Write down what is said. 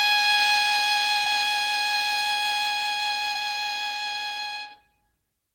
(no speech)